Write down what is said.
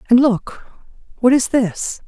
And look, what is this?